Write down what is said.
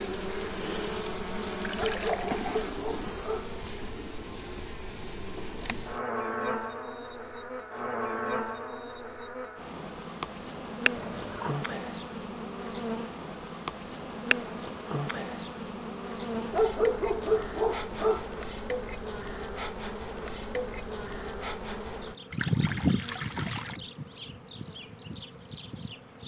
(no speech)